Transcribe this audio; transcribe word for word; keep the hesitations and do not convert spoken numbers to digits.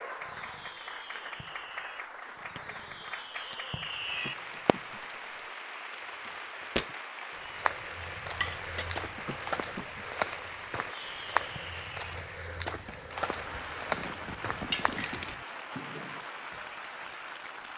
(no speech)